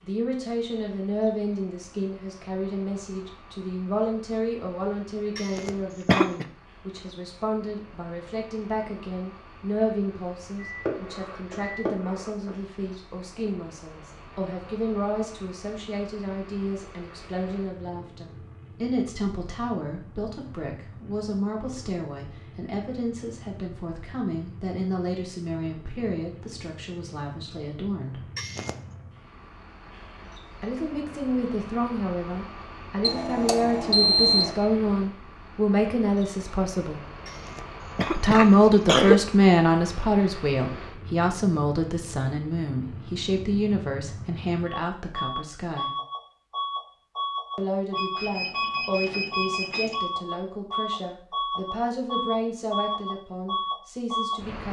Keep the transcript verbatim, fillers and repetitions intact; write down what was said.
The irritation of the nerve end in the skin has carried a message to the involuntary or voluntary ganglia of the brain, which has responded by reflecting back again nerve impulses which have contracted the muscles of the feet or skin muscles, or have given rise to associated ideas and explosion of laughter. In its temple tower, built of brick, was a marble stairway, and evidences have been forthcoming that in the later Sumerian period the structure was lavishly adorned. A little mixing with the throng, however, a little familiarity with the business going on, will make analysis possible. Ptah molded the first man on his potter's wheel. He also molded the sun and moon. He shaped the universe and hammered out the copper sky. Loaded with blood, or if it be subjected to local pressure, the part of the brain so acted upon ceases to be